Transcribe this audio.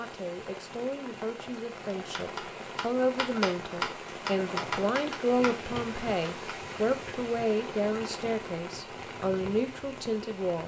latte, extolling the virtues of friendship, hung over the mantel, and the blind girl of Pompeii groped her way down the staircase on the neutral tinted wall.